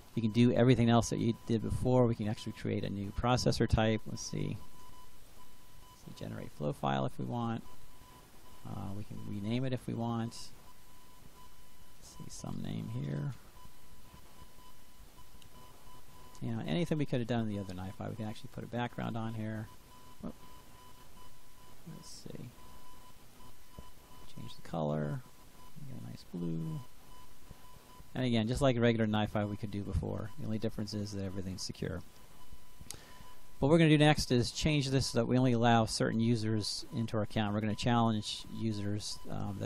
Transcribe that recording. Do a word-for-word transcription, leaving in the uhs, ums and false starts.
You can do everything else that you did before. We can actually create a new processor type. Let's see. Let's see, generate flow file if we want. Uh, we can rename it if we want. Let's see, some name here. You know, anything we could have done in the other NiFi, we can actually put a background on here. Whoop. Let's see. Change the color. Get a nice blue. And again, just like a regular NiFi we could do before. The only difference is that everything's secure. What we're going to do next is change this so that we only allow certain users into our account. We're going to challenge users um, that